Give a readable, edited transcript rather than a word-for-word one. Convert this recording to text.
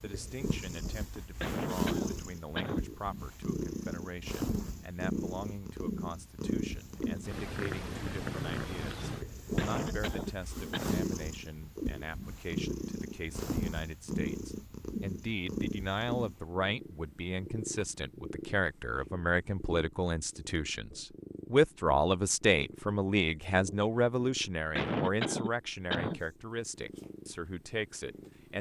The distinction attempted to be drawn between the language proper to a confederation and that belonging to a constitution, as indicating two different ideas, will not bear the test of examination and application to the case of the United States. Indeed, the denial of the right would be inconsistent with the character of American political institutions. Withdrawal of a state from a league has no revolutionary or insurrectionary characteristic, or who takes it, and